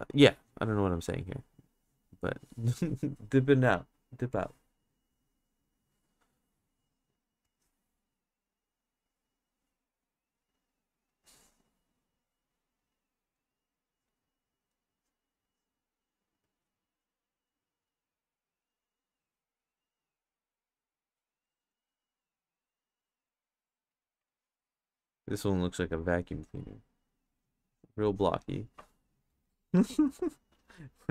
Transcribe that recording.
Yeah, I don't know what I'm saying here, but dip out. This one looks like a vacuum cleaner. Real blocky.